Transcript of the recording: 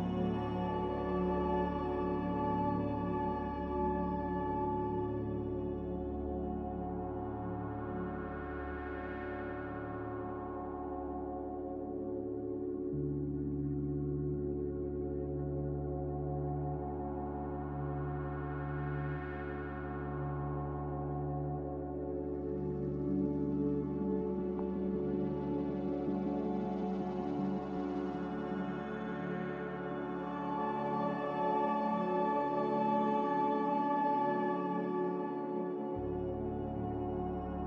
(no speech)